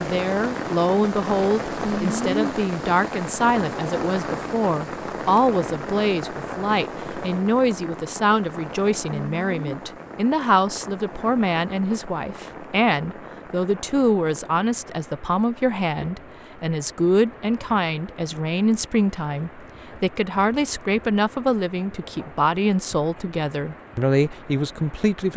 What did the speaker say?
There, lo and behold, instead of being dark and silent as it was before, all was ablaze with light and noisy with the sound of rejoicing and merriment. In the house lived a poor man and his wife, and, though the two were as honest as the palm of your hand, and as good and kind as rain in springtime, they could hardly scrape enough of a living to keep body and soul together. Finally, he was completely